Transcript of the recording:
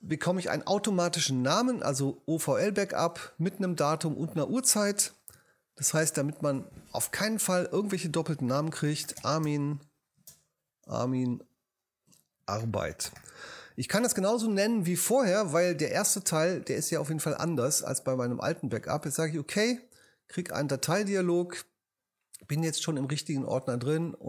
bekomme ich einen automatischen Namen, also OVL-Backup mit einem Datum und einer Uhrzeit. Das heißt, damit man auf keinen Fall irgendwelche doppelten Namen kriegt, Armin Arbeit. Ich kann das genauso nennen wie vorher, weil der erste Teil, der ist ja auf jeden Fall anders als bei meinem alten Backup. Jetzt sage ich, okay, kriege einen Dateidialog, bin jetzt schon im richtigen Ordner drin